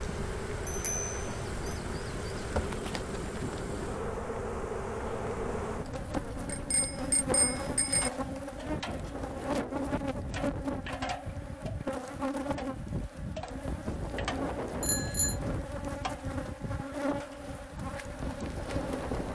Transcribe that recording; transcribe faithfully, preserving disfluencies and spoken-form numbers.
(no speech)